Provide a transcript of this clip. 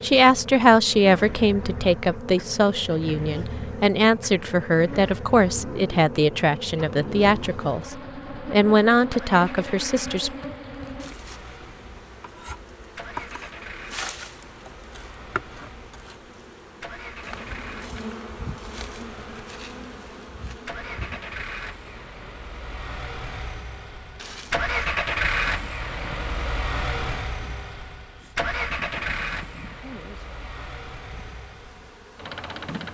She asked her how she ever came to take up the Social Union, and answered for her that of course it had the attraction of the theatricals, and went on to talk of her sister's